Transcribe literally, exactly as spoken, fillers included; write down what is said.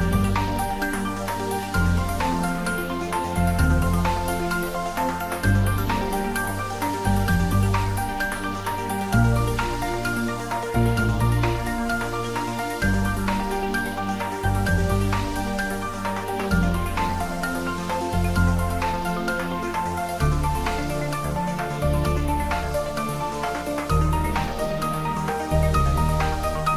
(no speech)